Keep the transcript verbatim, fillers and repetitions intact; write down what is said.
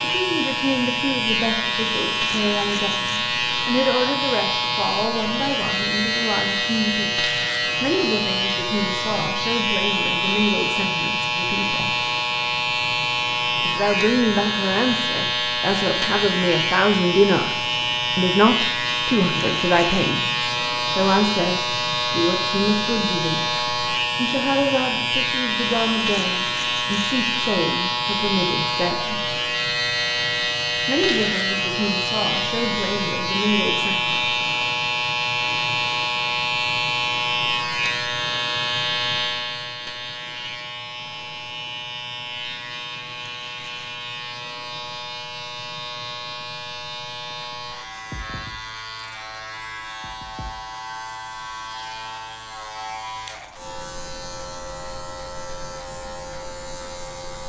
Between the few he left to face Tehran again, and had ordered the rest to fall, one by one, into the large clean beach. Many of the things the King saw showed plainly the mingled sentiments of the people. "If thou bring me back her answer, thou shalt have of me a thousand dinars, and if not, two hundred to thy pains." Shahrwaz said, "Do what seemeth good to thee." And Shahrazad perceived the dawn of day and ceased saying her permitted say. Many of the things the King saw showed plainly the mingled sentiments.